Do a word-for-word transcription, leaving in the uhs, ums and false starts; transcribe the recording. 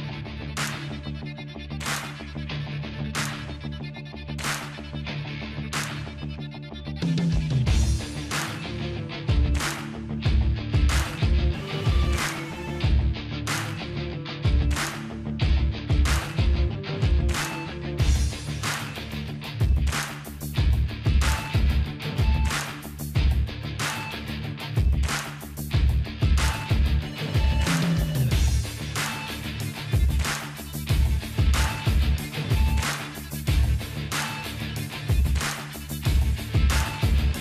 (no speech)